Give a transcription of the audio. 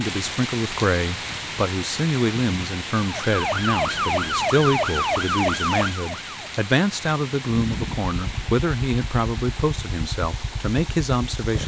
to be sprinkled with gray, but whose sinewy limbs and firm tread announced that he was still equal to the duties of manhood, advanced out of the gloom of a corner, whither he had probably posted himself to make his observation